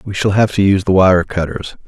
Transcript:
We shall have to use the wire cutters.